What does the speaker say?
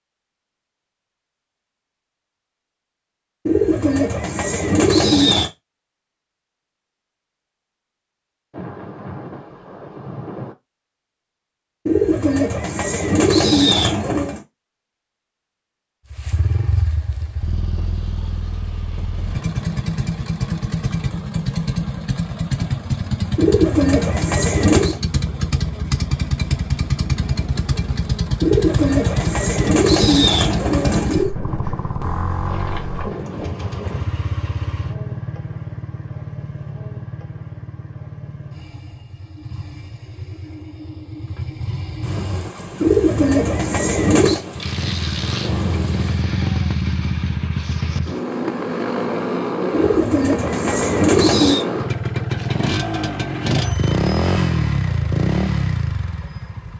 (no speech)